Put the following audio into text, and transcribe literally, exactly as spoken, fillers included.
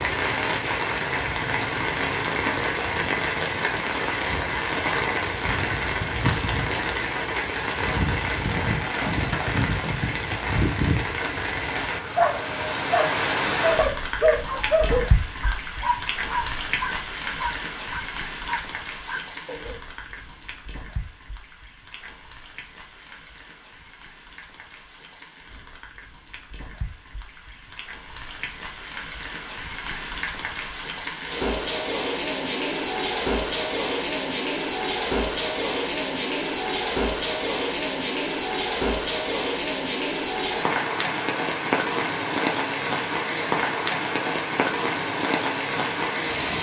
(no speech)